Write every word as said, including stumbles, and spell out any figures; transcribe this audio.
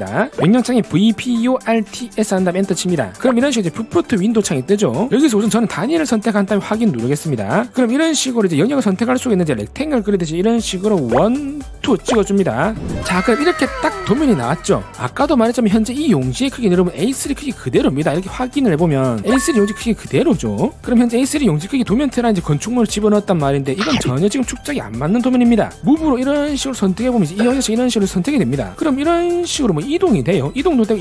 명령창에 브이피오알티에스 한 다음에 엔터 칩니다. 그럼 이런 식으로 이제 부프트 윈도우 창이 뜨죠. 여기서 우선 저는 단위를 선택한 다음에 확인 누르겠습니다. 그럼 이런 식으로 이제 영역을 선택할 수가 있는지 렉탱글 그리듯이 이런 식으로 원, 투 찍어줍니다. 자, 그럼 이렇게 딱 도면이 나왔죠. 아까도 말했지만 현재 이 용지의 크기 여러분 에이 쓰리 크기 그대로입니다. 이렇게 확인을 해보면 에이 쓰리 용지 크기 그대로죠. 그럼 현재 에이 쓰리 용지 크기 도면 테라 이제 건축물을 집어넣었단 말인데 이건 전혀 지금 축적이 안 맞는 도면입니다. 무브로 이런 식으로 선택해보면 이 영역에서 이런 식으로 선택이 됩니다. 그럼 이런 식으로 뭐 이동이 돼요. 이동도 되고